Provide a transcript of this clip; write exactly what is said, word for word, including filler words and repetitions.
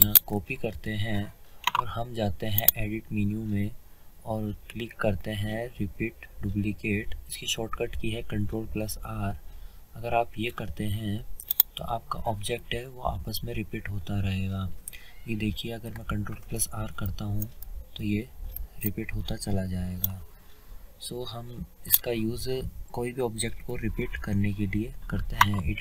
Copy करते हैं और हम जाते हैं एडिट मेन्यू में और क्लिक करते हैं रिपीट डुप्लीकेट। इसकी शॉर्टकट की है कंट्रोल प्लस आर। अगर आप ये करते हैं तो आपका ऑब्जेक्ट है वो आपस में रिपीट होता रहेगा। ये देखिए अगर मैं कंट्रोल प्लस आर करता हूँ तो ये रिपीट होता चला जाएगा। सो हम इसका यूज़ कोई भी ऑब्जेक्ट को रिपीट करने के लिए करते हैं।